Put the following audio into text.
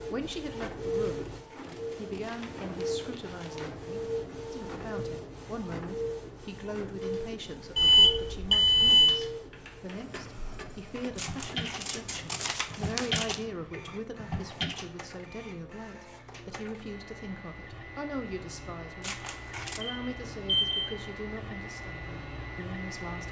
When she had left the room, he began again scrutinizing everything about him. One moment he glowed with impatience at the thought that she might do this. The next, he feared a passionate rejection, the very idea of which withered up his future with so deadly a blight that he refused to think of it. "I know you despise me. Allow me to say it is because you do not understand me." During this last